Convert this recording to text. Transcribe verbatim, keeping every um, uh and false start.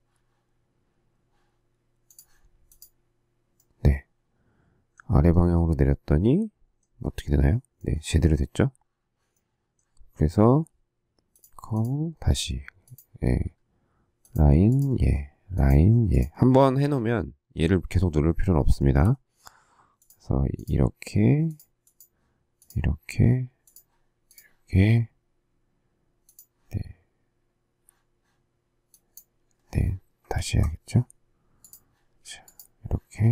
네. 아래 방향으로 내렸더니 어떻게 되나요? 네, 제대로 됐죠? 그래서 커브 다시 예. 라인 예, 라인 예. 한번 해놓으면 얘를 계속 누를 필요는 없습니다. 그래서 이렇게 이렇게 이렇게 네, 네 다시 해야겠죠? 자, 이렇게